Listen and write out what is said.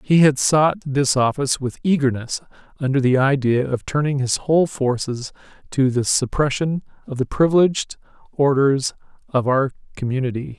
He had sought this office with eagerness, under the idea of turning his whole forces to the suppression of the privileged orders of our community.